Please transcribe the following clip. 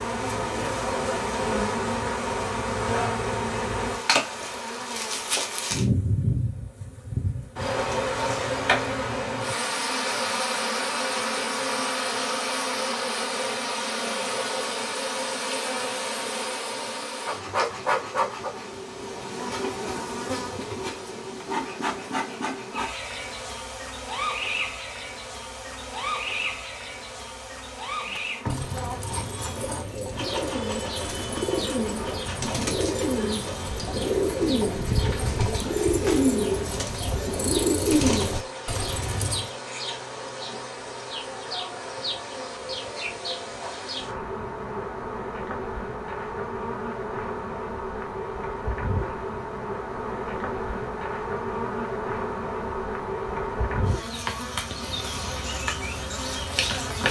(no speech)